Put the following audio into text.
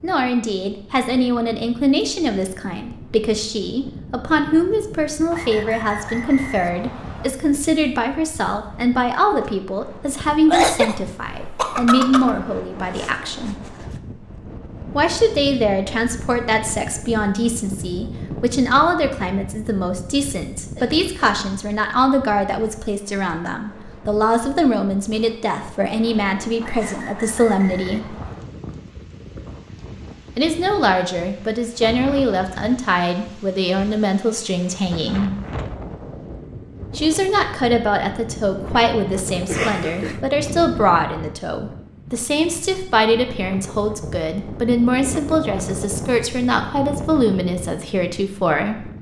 nor indeed has anyone an inclination of this kind, because she, upon whom this personal favor has been conferred, is considered by herself and by all the people as having been sanctified and made more holy by the action. Why should they there transport that sex beyond decency, which in all other climates is the most decent? But these cautions were not all the guard that was placed around them. The laws of the Romans made it death for any man to be present at the solemnity. It is no larger, but is generally left untied with the ornamental strings hanging. Shoes are not cut about at the toe quite with the same splendor, but are still broad in the toe. The same stiff-bodied appearance holds good, but in more simple dresses the skirts were not quite as voluminous as heretofore.